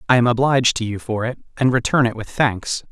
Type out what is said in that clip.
I am obliged to you for it, and return it with thanks.